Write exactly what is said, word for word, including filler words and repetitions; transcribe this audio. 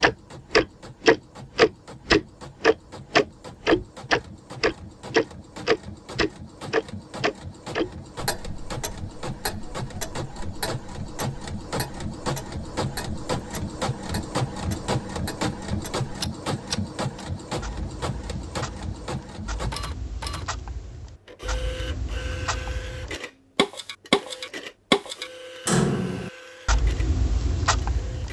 (no speech)